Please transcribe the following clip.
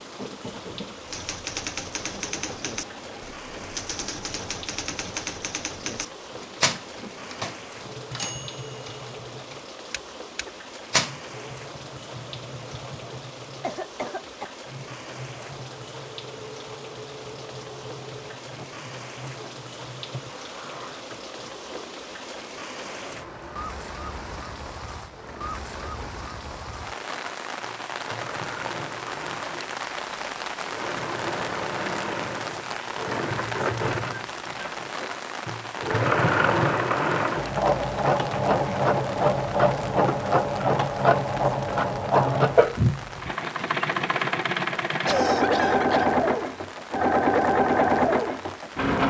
Yes, yes,